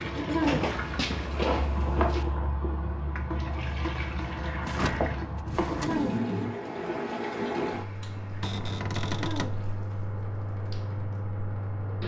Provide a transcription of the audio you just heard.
(no speech)